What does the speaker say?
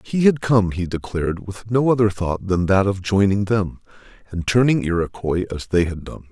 He had come, he declared, with no other thought than that of joining them, and turning Iroquois as they had done.